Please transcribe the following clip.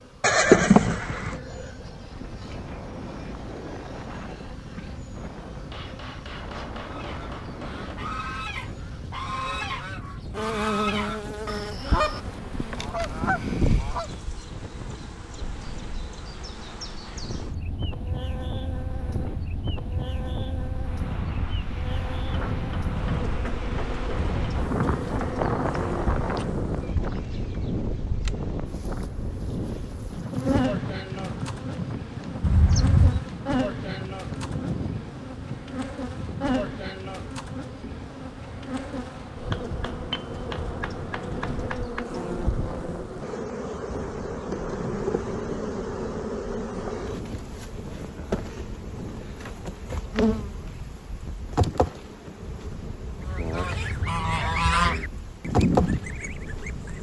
(no speech)